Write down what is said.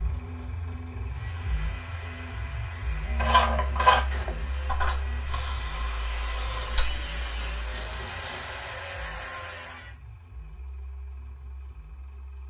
(no speech)